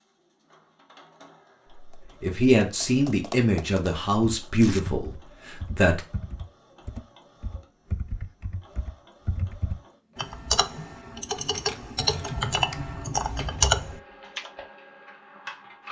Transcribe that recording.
If he had seen the image of the House Beautiful that